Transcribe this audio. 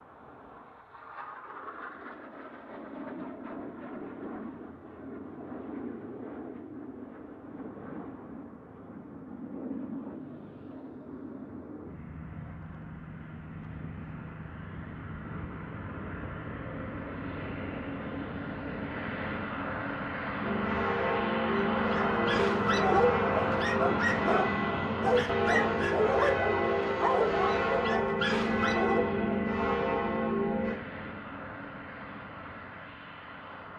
(no speech)